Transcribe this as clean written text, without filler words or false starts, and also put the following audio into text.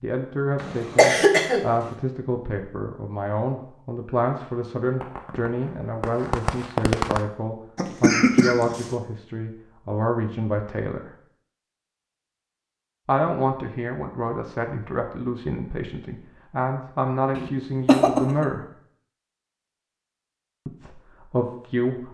The editor has taken a statistical paper of my own on the plans for the Southern Journey and a well-written serious article on the geological history of our region by Taylor. I don't want to hear what Rhoda said, interrupted Lucien impatiently, and I'm not accusing you of the murder of you